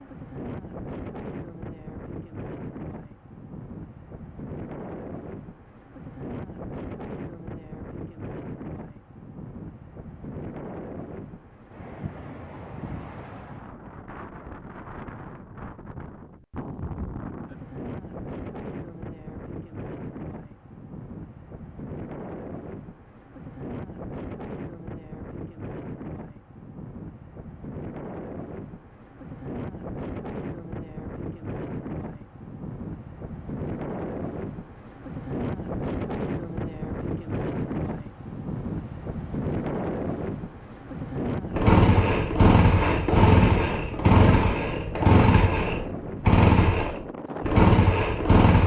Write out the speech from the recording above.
Look at that. Baby's over there giving milk away. Look at that. Baby's over there giving milk away. Look at that. Baby's over there giving milk away. Look at that. Baby's over there giving milk away. Look at that. Baby's over there giving milk away. Look at that. Baby's over there giving milk away. Look at that.